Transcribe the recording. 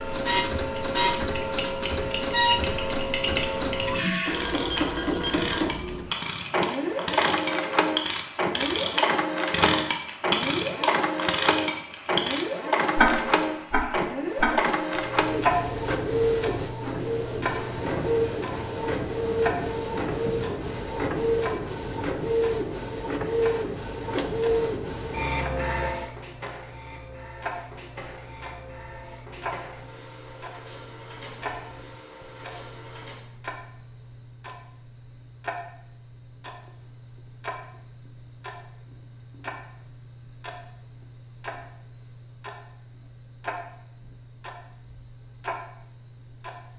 (no speech)